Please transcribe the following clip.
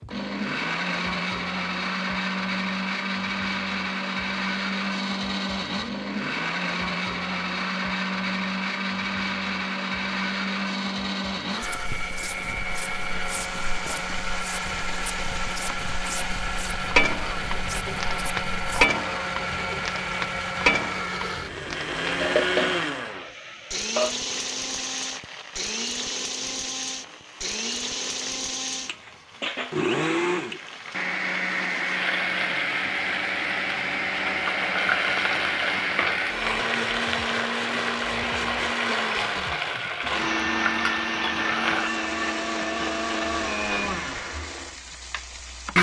(no speech)